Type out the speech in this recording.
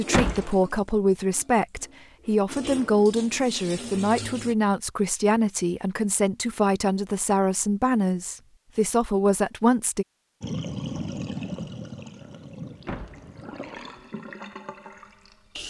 To treat the poor couple with respect, he offered them gold and treasure if the knight would renounce Christianity and consent to fight under the Saracen banners. This offer was at once declined.